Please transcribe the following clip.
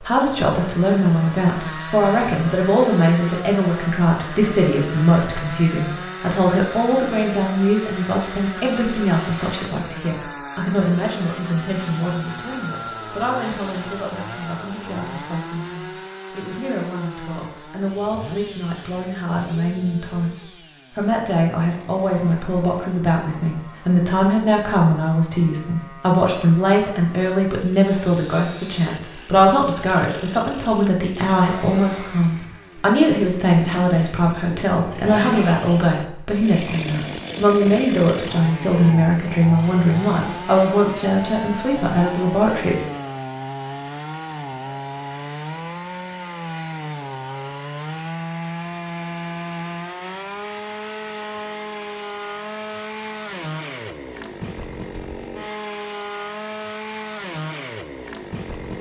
Hardest job is to learn my way about, for I reckon that of all the mazes that ever were contrived, this city is the most confusing. I told her all the Greenvale news and gossip and everything else I thought she'd like to hear. I could not imagine what his intention was in returning it, but I went on until about 100 yards or so from the house. It was near 11:12, and a wild bleak night blowing hard and raining in torrents. From that day I had always my pillar boxes about with me, and the time had now come when I was to use them. I watched them late and early, but never saw the ghost of a chance. But I was not discouraged, for something told me that the hour had almost come. I knew that he was staying at Halliday's private hotel, and I hung about all day, but he never came out. Among the many billets which I had filled in America during my wandering life, I was once janitor and sweeper out of the laboratory.